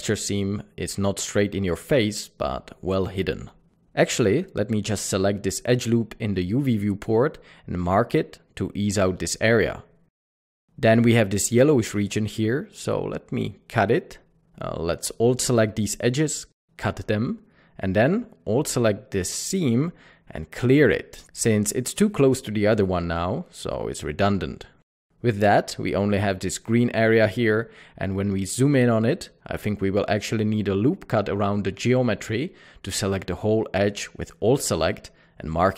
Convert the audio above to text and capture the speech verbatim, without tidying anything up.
texture seam is not straight in your face, but well hidden. Actually, let me just select this edge loop in the U V viewport and mark it to ease out this area. Then we have this yellowish region here, so let me cut it. Uh, let's alt select these edges, cut them, and then alt select this seam and clear it, since it's too close to the other one now, so it's redundant. With that, we only have this green area here, and when we zoom in on it, I think we will actually need a loop cut around the geometry to select the whole edge with alt select and mark